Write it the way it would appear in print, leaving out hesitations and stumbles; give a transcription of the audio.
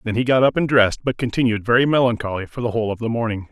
Then he got up and dressed, but continued very melancholy for the whole of the morning.